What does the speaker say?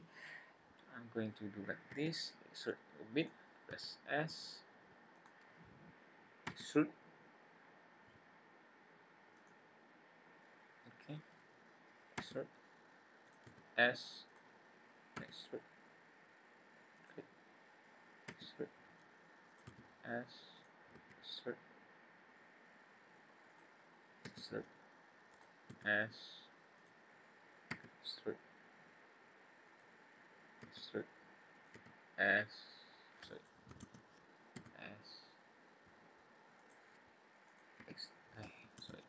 I'm going to do like this. Insert a bit, press S, extrude. Okay, extrude, S, extrude, click, extrude, S, extrude, extrude, S, extrude, extrude, S, sorry, S, sorry,